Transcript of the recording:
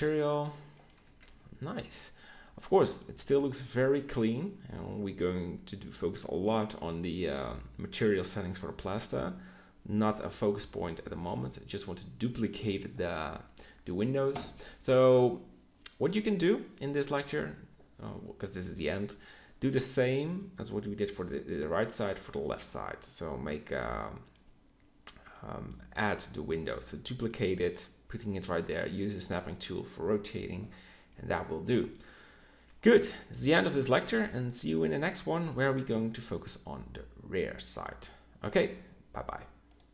material. Nice. Of course, it still looks very clean, and we're going to focus a lot on the material settings for the Plasta. Not a focus point at the moment. I just want to duplicate the windows. So what you can do in this lecture, because this is the end, do the same as what we did for the right side for the left side. So make add the window. So duplicate it, putting it right there. Use the snapping tool for rotating, and that will do. Good. This is the end of this lecture, and see you in the next one where we're going to focus on the rear side. Okay, bye-bye.